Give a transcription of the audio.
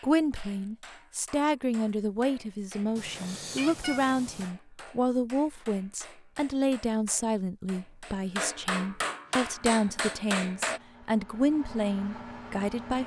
Gwynplaine, staggering under the weight of his emotion, looked around him, while the wolf went and lay down silently by his chain, out down to the Thames, and Gwynplaine, guided by